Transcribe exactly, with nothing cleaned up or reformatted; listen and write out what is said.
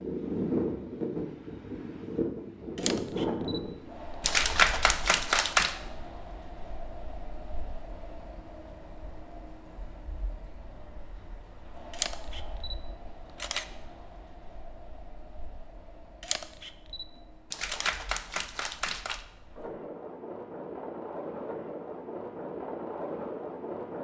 (no speech)